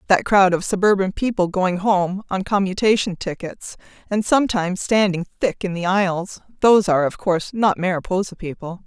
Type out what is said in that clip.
that crowd of suburban people going home on commutation tickets, and sometimes standing thick in the aisles. Those are, of course, not Mariposa people.